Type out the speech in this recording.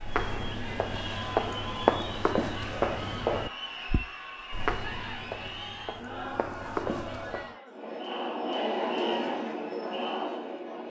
(no speech)